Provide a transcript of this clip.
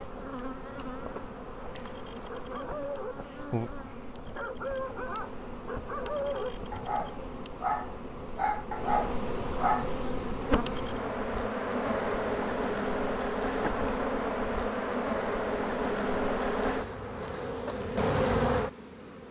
(no speech)